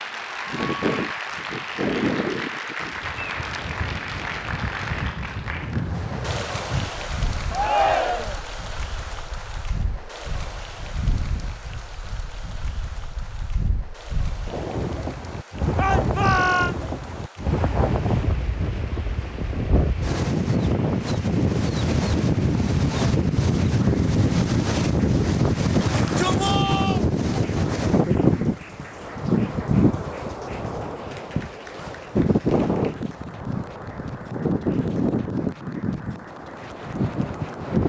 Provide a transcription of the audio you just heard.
(no speech)